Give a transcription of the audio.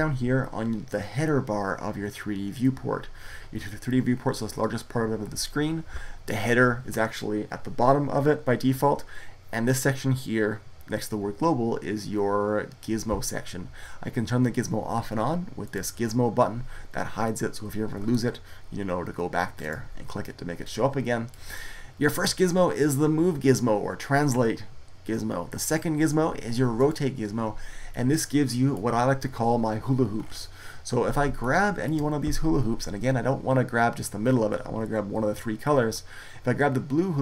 Down here on the header bar of your 3D viewport. Your 3D viewport is the largest part of the screen. The header is actually at the bottom of it by default, and this section here next to the word global is your gizmo section. I can turn the gizmo off and on with this gizmo button that hides it, so if you ever lose it, you know to go back there and click it to make it show up again. Your first gizmo is the move gizmo or translate gizmo. The second gizmo is your rotate gizmo, and this gives you what I like to call my hula hoops. So if I grab any one of these hula hoops, and again I don't want to grab just the middle of it, I want to grab one of the 3 colors. If I grab the blue hula